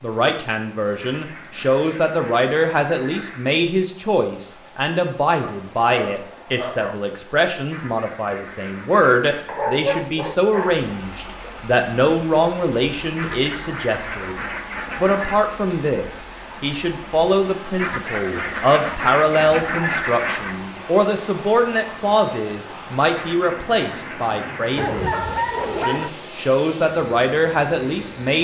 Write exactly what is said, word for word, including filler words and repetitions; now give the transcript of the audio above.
The right-hand version shows that the writer has at least made his choice and abided by it. If several expressions modify the same word, they should be so arranged that no wrong relation is suggested. But apart from this, he should follow the principle of parallel construction, or the subordinate clauses might be replaced by phrases. Shows that the writer has at least made